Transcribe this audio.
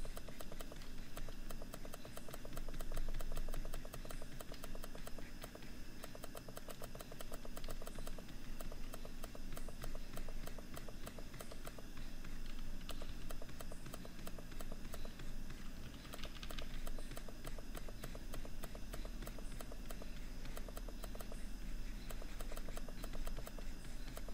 (no speech)